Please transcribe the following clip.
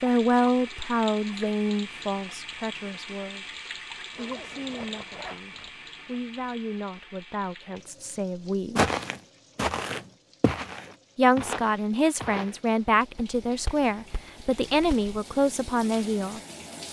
Farewell, proud, vain, false, treacherous world. We have seen enough of thee. We value not what thou canst say of we. Young Scott and his friends ran back into their square, but the enemy were close upon their heels.